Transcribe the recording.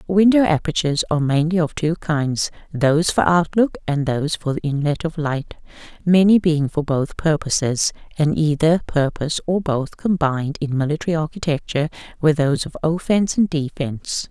Window apertures are mainly of two kinds, those for outlook and those for the inlet of light, many being for both purposes, and either purpose or both combined in military architecture were those of offense and defense.